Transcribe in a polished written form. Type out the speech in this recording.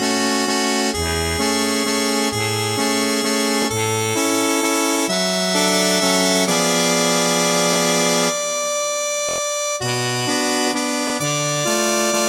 (no speech)